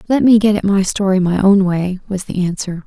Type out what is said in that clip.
"Let me get at my story my own way," was the answer.